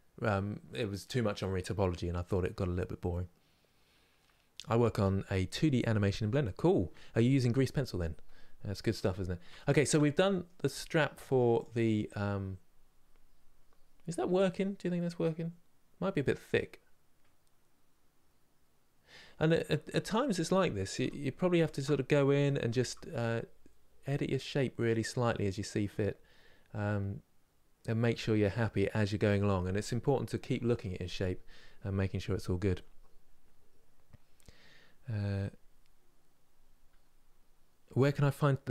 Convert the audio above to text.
It was too much on retopology and I thought it got a little bit boring. I work on a 2D animation in Blender. Cool. Are you using grease pencil then? That's good stuff, isn't it? Okay, so we've done the strap for the... is that working? Do you think that's working? Might be a bit thick. And at times it's like this. You probably have to sort of go in and just edit your shape really slightly as you see fit, and make sure you're happy as you're going along. And it's important to keep looking at your shape and making sure it's all good. Where can I find